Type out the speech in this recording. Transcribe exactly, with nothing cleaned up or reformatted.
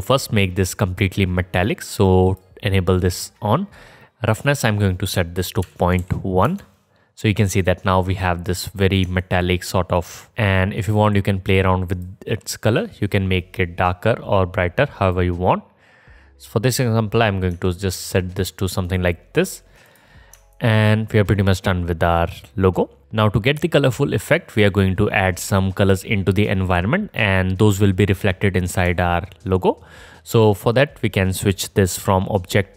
First make this completely metallic, so enable this on. Roughness, I'm going to set this to zero point one. So you can see that now we have this very metallic sort of, and if you want, you can play around with its color. You can make it darker or brighter, however you want. So for this example, I'm going to just set this to something like this. And we are pretty much done with our logo. Now to get the colorful effect, we are going to add some colors into the environment, and those will be reflected inside our logo. So for that, we can switch this from object